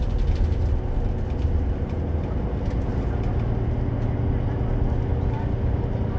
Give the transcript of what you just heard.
(no speech)